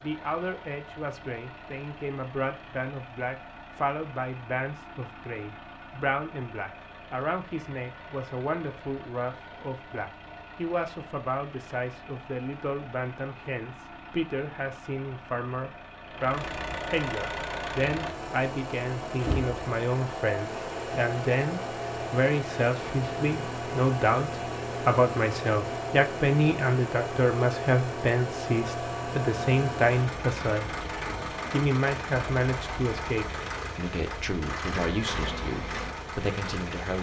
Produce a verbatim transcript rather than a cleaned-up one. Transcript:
The outer edge was gray, then came a broad band of black, followed by bands of gray, brown and black. Around his neck was a wonderful ruff of black. He was of about the size of the little bantam hens Peter has seen in Farmer Brown's henyard. Then I began thinking of my own friend, and then, very selfishly, no doubt, about myself. Jack Penny and the doctor must have been seized at the same time as I. Jimmy might have managed to escape. Communicate truths which are useless to you, but they continue to hold